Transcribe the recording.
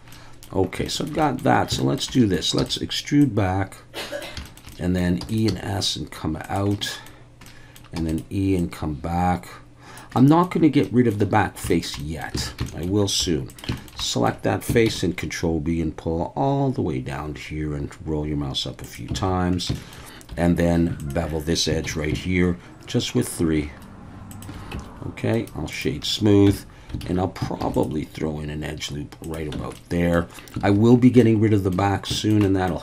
Okay, so I've got that. So let's do this. Let's extrude back, and then E and S and come out, and then E and come back. I'm not going to get rid of the back face yet. I will soon. Select that face and Control B and pull all the way down here and roll your mouse up a few times. And then bevel this edge right here just with 3. Okay, I'll shade smooth. And I'll probably throw in an edge loop right about there. I will be getting rid of the back soon, and that'll